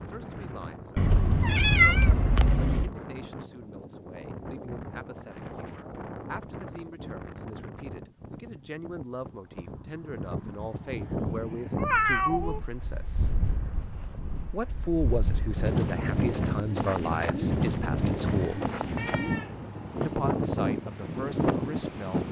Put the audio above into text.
The first 3 lines are but the indignation soon melts away, leaving an apathetic humor. After the theme returns and is repeated, we get a genuine love motif, tender enough in all faith wherewith to woo a princess. What fool was it who said that the happiest times of our lives is passed in school? Upon the sight of the first crisp bell